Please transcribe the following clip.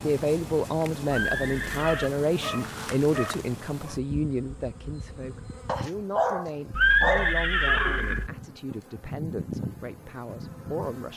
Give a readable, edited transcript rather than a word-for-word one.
The available armed men of an entire generation in order to encompass a union with their kinsfolk will not remain any longer in an attitude of dependence on great powers or on Russia.